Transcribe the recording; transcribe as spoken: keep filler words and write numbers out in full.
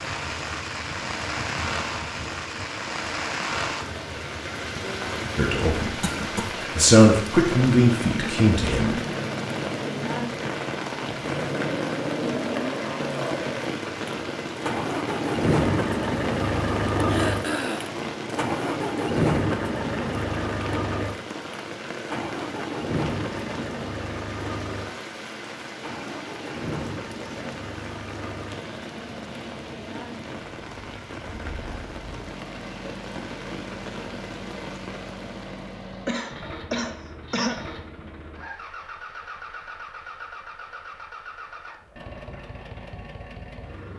The sound of quick-moving feet came to him.